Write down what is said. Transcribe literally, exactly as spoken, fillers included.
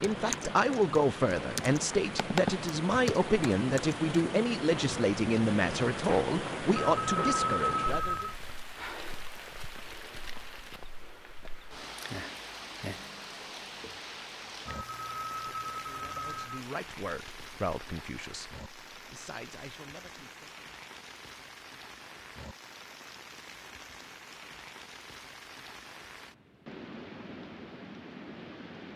In fact, I will go further and state that it is my opinion that if we do any legislating in the matter at all, we ought to discourage rather than... the right word, growled Confucius. Besides, I shall never confess.